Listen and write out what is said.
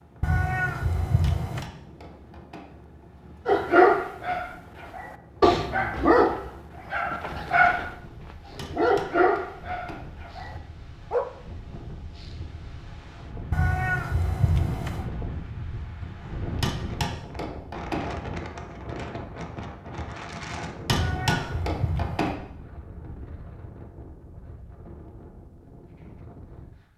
(no speech)